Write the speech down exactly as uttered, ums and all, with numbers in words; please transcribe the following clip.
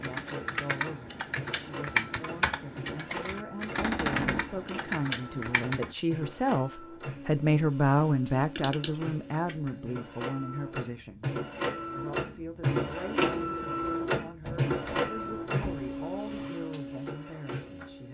Lock it door. She was informed that the Emperor and Empress had spoken kindly to her, and that she herself had made her bow and backed out of the room admirably for one in her position. Wrought that the bright sun could throw upon her and covered with glory all the ills and embarrassments she